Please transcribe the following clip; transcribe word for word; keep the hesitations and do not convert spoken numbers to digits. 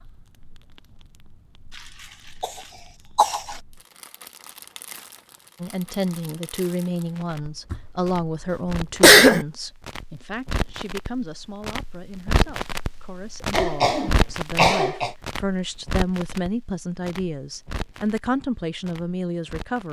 and tending the two remaining ones, along with her own two sons. In fact, she becomes a small opera in herself. Chorus and all acts of their life furnished them with many pleasant ideas, and the contemplation of Amelia's recovery